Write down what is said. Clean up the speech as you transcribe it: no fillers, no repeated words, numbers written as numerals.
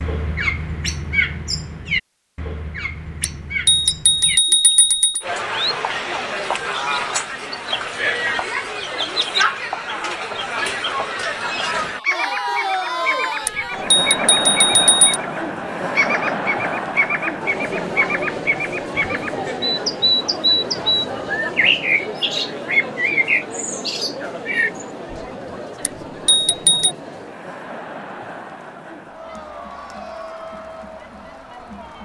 (no speech)